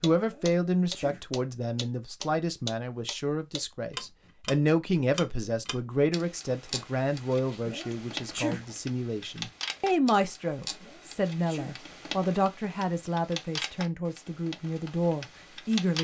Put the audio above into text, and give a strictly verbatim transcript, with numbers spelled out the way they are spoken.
Whoever failed in respect towards them in the slightest manner was sure of disgrace, and no king ever possessed to a greater extent the grand royal virtue which is called dissimulation. "Eh, maestro," said Nello, while the doctor had his lathered face turned towards the group near the door, eagerly